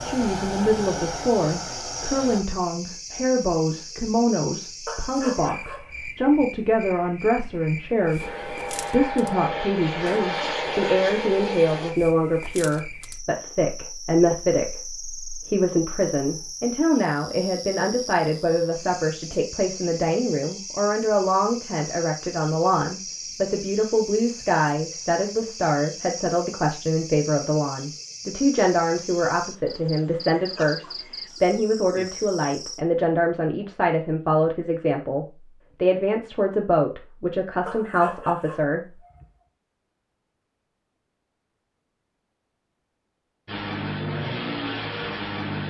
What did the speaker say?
shoes in the middle of the floor, curling tongs, hair bows, kimonos, powder box, jumbled together on dresser and chairs. This was not Katie's way. The air he inhaled was no longer pure, but thick and mephitic. He was in prison. Until now, it had been undecided whether the supper should take place in the dining room or under a long tent erected on the lawn, but the beautiful blue sky, studded with stars, had settled the question in favor of the lawn. The two gendarmes who were opposite to him descended first. Then he was ordered to alight, and the gendarmes on each side of him followed his example. They advanced towards a boat, which a custom house officer